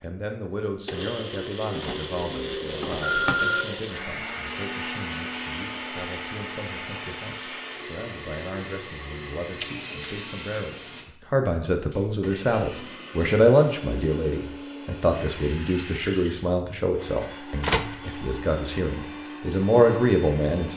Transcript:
And then the widowed signora Gavilanza d'Avaldo arrived, richly dignified, in a great machine in which she used to travel to and from her country house, surrounded by an armed retinue in leather suits and big sombreros, with carbines at the bows of their saddles. "Where should I lunch, my dear lady?" I thought this would induce the sugary smile to show itself. If he has got his hearing, is a more agreeable man in